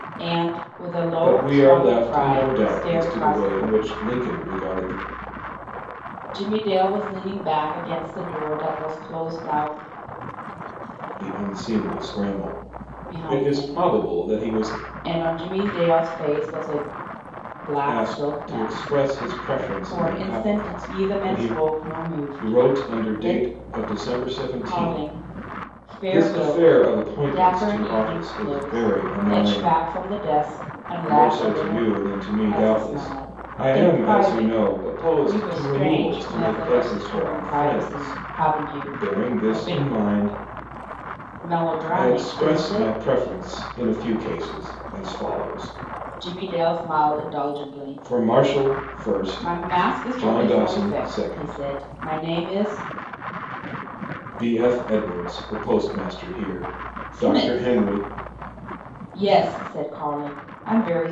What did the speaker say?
and with a low, troubled cry, stared across the room. Which Lincoln regarded. Jimmie Dale was leaning back against the door that was closed out. He unsealed the scramble. It is probable that he was. And on Jimmie Dale's face was a black silk to express his preference. For an instant, either man spoke nor moved. He wrote under date of December 17th. This affair of appointments to office is very annoying. Back from the desk and more so to you than to me, doubtless. I am, as you know, opposed to removals to make places for our friends. Bearing this in mind, I express my preference in a few cases as follows. Jimmie Dale smiled indulgently. For Marshall first, John Dawson second. He said, "My name is B.F. Edwards, the postmaster here. Dr. Henry." "Yes," said Carlin. "I'm very